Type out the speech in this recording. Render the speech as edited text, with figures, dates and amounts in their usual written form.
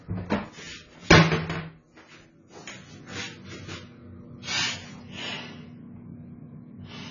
(no speech)